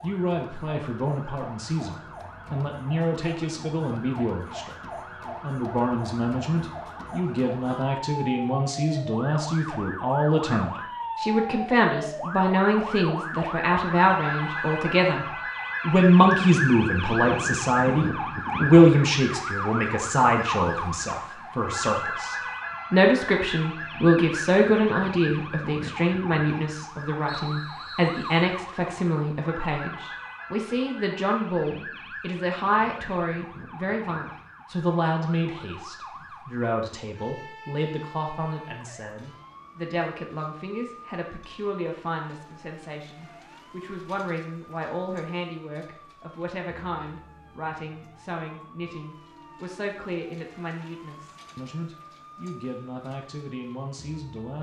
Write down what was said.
You write a play for Bonaparte and Caesar, and let Nero take his fiddle and be the orchestra. Under Barnum's management, you get enough activity in one season to last you through all eternity. She would confound us by knowing things that were out of our range altogether. When monkeys move in polite society, William Shakespeare will make a sideshow of himself for a circus. No description will give so good an idea of the extreme minuteness of the writing as the annexed facsimile of a page. We see the John Bull. It is a high Tory, very violent. So the lads made haste, drew out a table, laid the cloth on it, and said... The delicate long fingers had a peculiar fineness of sensation, which was one reason why all her handiwork, of whatever kind, writing, sewing, knitting, was so clear in its minuteness. You get enough activity in one season to last